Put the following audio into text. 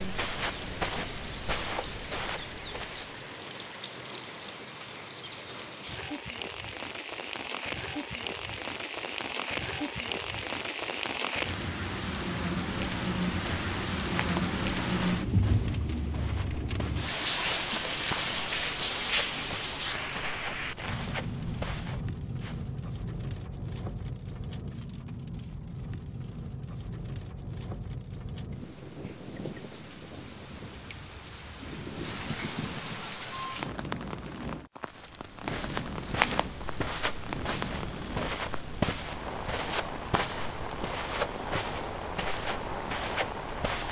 (no speech)